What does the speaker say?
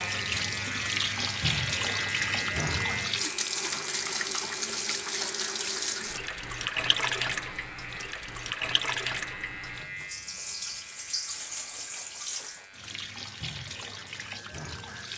(no speech)